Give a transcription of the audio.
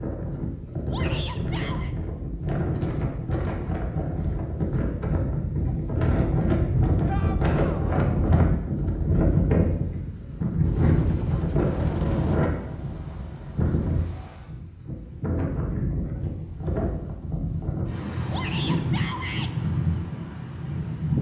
What are you doing?